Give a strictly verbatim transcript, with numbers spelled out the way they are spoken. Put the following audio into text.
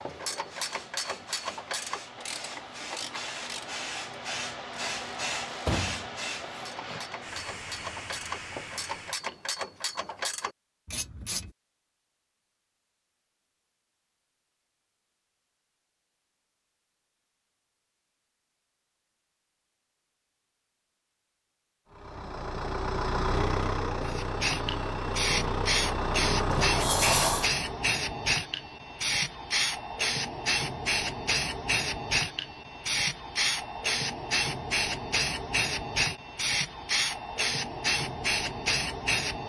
(no speech)